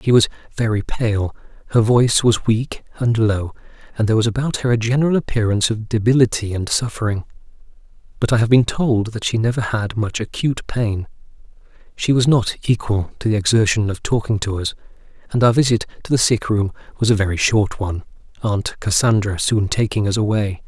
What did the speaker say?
He was very pale, her voice was weak and low, and there was about her a general appearance of debility and suffering. But I have been told that she never had much acute pain. She was not equal to the exertion of talking to us, and our visit to the sick room was a very short one, Aunt Cassandra soon taking us away.